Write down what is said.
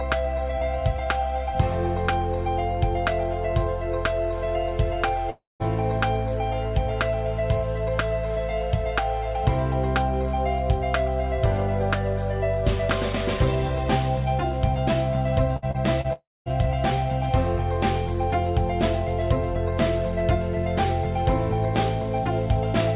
(no speech)